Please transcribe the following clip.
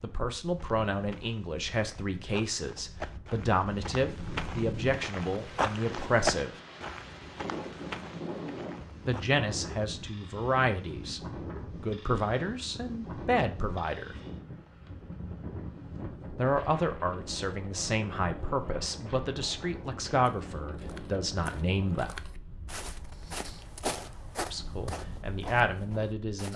The personal pronoun in English has three cases: the dominative, the objectionable, and the oppressive. The genus has two varieties: good providers and bad provider. There are other arts serving the same high purpose, but the discrete lexicographer does not name them. And the atom, in that it is an